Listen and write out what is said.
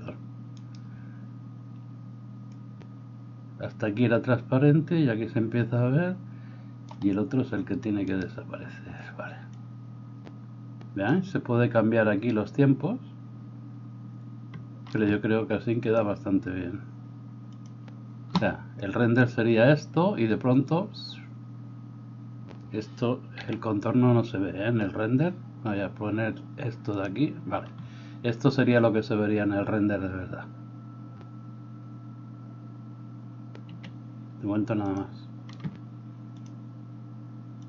Hasta aquí era transparente y aquí se empieza a ver, y el otro es el que tiene que desaparecer. Vale. ¿Vean? Se puede cambiar aquí los tiempos, pero yo creo que así queda bastante bien. O sea, el render sería esto y de pronto esto, el contorno no se ve en el render. Voy a poner esto de aquí. Vale. Esto sería lo que se vería en el render de verdad. De momento nada más.